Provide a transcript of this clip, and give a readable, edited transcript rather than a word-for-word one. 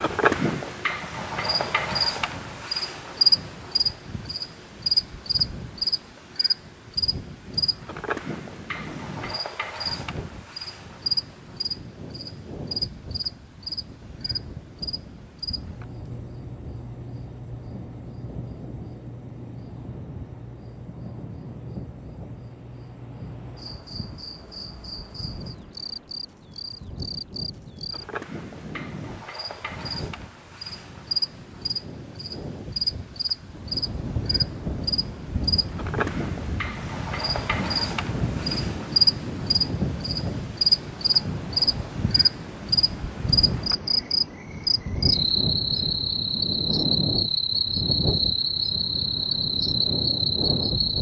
(no speech)